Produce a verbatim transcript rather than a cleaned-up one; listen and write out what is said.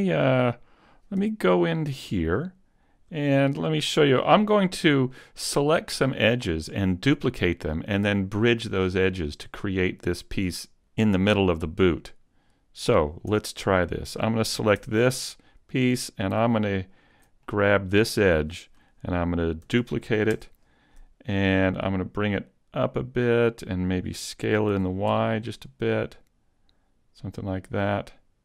Uh, let me go into here and let me show you. I'm going to select some edges and duplicate them and then bridge those edges to create this piece in the middle of the boot. So let's try this. I'm going to select this piece and I'm going to grab this edge and I'm going to duplicate it and I'm going to bring it up a bit and maybe scale it in the Y just a bit, something like that.